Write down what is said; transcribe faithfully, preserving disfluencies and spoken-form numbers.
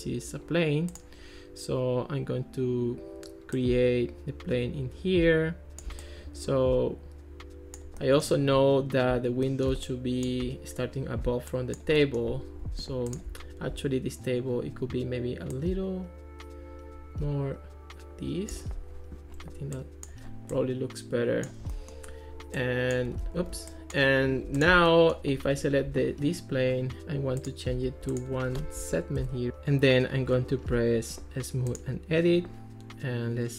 is a plane, so I'm going to create the plane in here. So I also know that the window should be starting above from the table, so actually this table, it could be maybe a little more like this. I think that probably looks better. And oops, and now if I select the, this plane, I want to change it to one segment here, and then I'm going to press smooth and edit, and let's